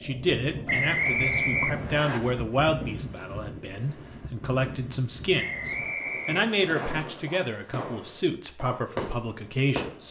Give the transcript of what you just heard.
She did it, and after this we crept down to where the wild beast battle had been and collected some skins, and I made her patch together a couple of suits proper for public occasions.